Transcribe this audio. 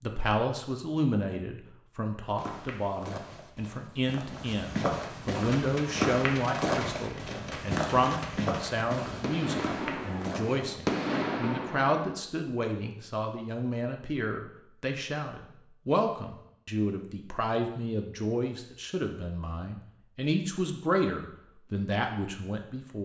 The palace was illuminated from top to bottom and from end to end. The windows shone like crystal, and from it came a sound of music and rejoicing. When the crowd that stood waiting saw the young man appear, they shouted, "Welcome! You would have deprived me of joys that should have been mine," and each was greater than that which went before.